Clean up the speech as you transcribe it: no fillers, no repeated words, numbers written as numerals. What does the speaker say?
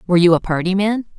Were you a party man?